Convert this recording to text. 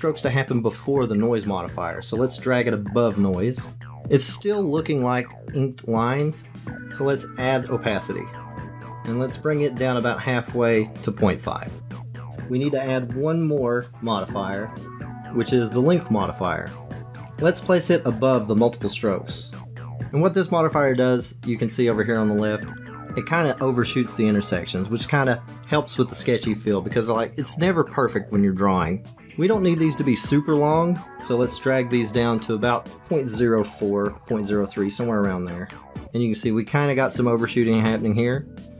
strokes to happen before the noise modifier. So let's drag it above noise. It's still looking like inked lines, so let's add opacity. And let's bring it down about halfway to 0.5. We need to add one more modifier, which is the length modifier. Let's place it above the multiple strokes. And what this modifier does, you can see over here on the left, it kind of overshoots the intersections, which kind of helps with the sketchy feel because it's never perfect when you're drawing. We don't need these to be super long, so let's drag these down to about 0.04, 0.03, somewhere around there. And you can see we kind of got some overshooting happening here.